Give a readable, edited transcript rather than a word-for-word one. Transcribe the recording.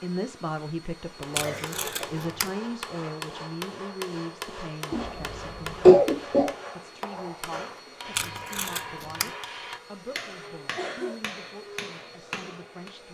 In this bottle he picked up the larger, is a Chinese oil which immediately relieves the pain which kept something cold. Its tree grew tall, kept the steam off the water. A brook was born. Louis XIV ascended the French